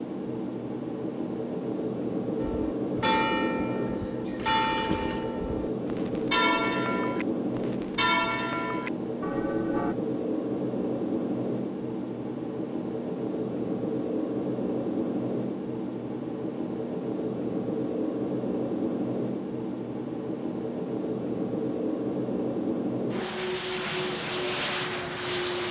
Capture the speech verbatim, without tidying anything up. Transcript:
(no speech)